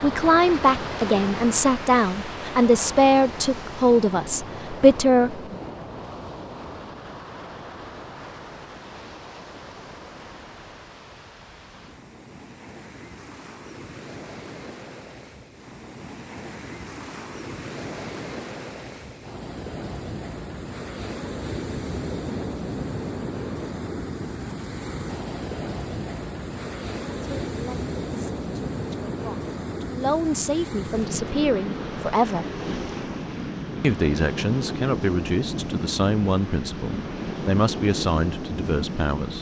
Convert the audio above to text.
We climbed back again and sat down, and despair took hold of us, bitter. Alone save me from disappearing forever. Any of these actions cannot be reduced to the same one principle. They must be assigned to diverse powers.